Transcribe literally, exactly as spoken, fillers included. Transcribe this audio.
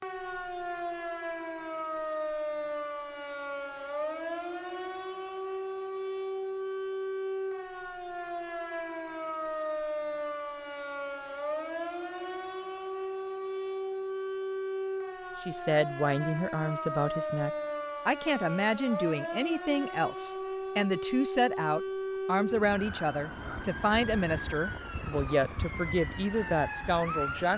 she said, winding her arms about his neck. I can't imagine doing anything else. And the two set out, arms around each other, to find a minister, well, yet to forgive either that scoundrel Jack